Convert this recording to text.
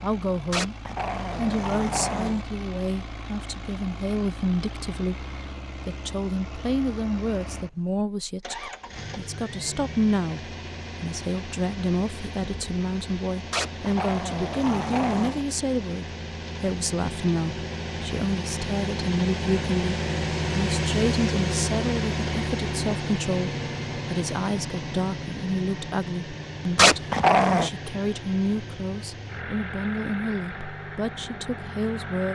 I'll go home. And he rode silently away after giving Hale a vindictive look that told him plainer than words that more was yet to come. It's got to stop now. And as Hale dragged him off, he added to the mountain boy, I'm going to begin with you whenever you say the word. Hale was laughing now. She only stared at him rebukingly, and he straightened in the saddle with an effort at self-control, but his eyes got darker and he looked ugly. And that, she carried her new clothes in a bundle in her lap. But she took Hale's word